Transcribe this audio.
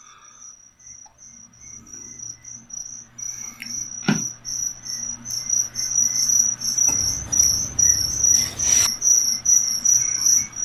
(no speech)